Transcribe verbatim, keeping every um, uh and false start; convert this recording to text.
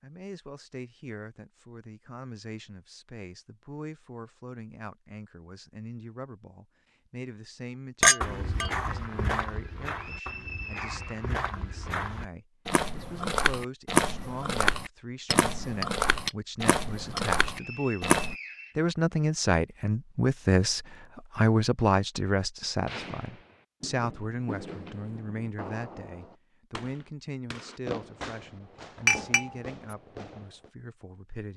I may as well state here that for the economization of space, the buoy for floating out anchor was an India rubber ball made of the same materials as an ordinary airfish and distended in the same way. This was enclosed in a strong net of three-string sinnet, which net was attached to the buoy rope. There was nothing in sight, and with this I was obliged to rest satisfied. Southward and westward during the remainder of that day, the wind continuing still to freshen, and the sea getting up with most fearful rapidity.